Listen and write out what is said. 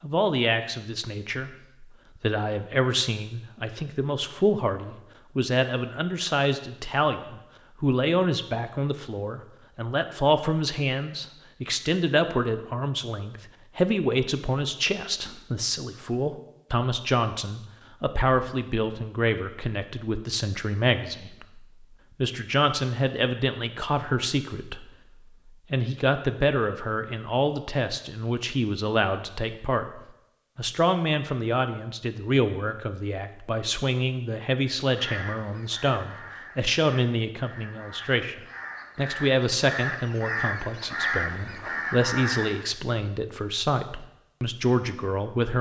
Of all the acts of this nature that I have ever seen, I think the most foolhardy was that of an undersized Italian who lay on his back on the floor, and let fall from his hands, extended upward at arm's length, heavy weights upon his chest. The silly fool! Thomas Johnson, a powerfully built engraver connected with the Century Magazine. Mr. Johnson had evidently caught her secret, and he got the better of her in all the tests in which he was allowed to take part. A strong man from the audience did the real work of the act by swinging the heavy sledge-hammer on the stone, as shown in the accompanying illustration. Next we have a second and more complex experiment, less easily explained at first sight. Miss Georgia girl, with her